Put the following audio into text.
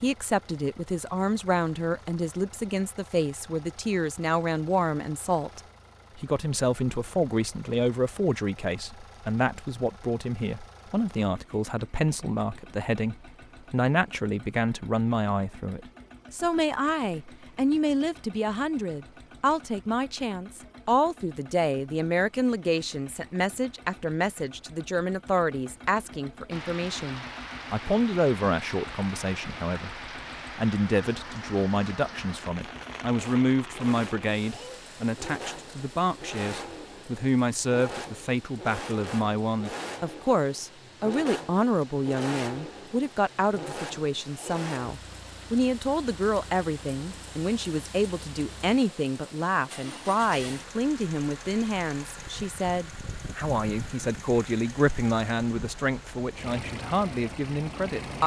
He accepted it with his arms round her and his lips against the face where the tears now ran warm and salt. He got himself into a fog recently over a forgery case, and that was what brought him here. One of the articles had a pencil mark at the heading, and I naturally began to run my eye through it. So may I, and you may live to be 100. I'll take my chance. All through the day, the American legation sent message after message to the German authorities asking for information. I pondered over our short conversation, however, and endeavoured to draw my deductions from it. I was removed from my brigade and attached to the Berkshires, with whom I served at the fatal Battle of Maiwand. Of course, a really honourable young man would have got out of the situation somehow. When he had told the girl everything, and when she was able to do anything but laugh and cry and cling to him with thin hands, she said, "How are you?" he said cordially, gripping my hand with a strength for which I should hardly have given him credit.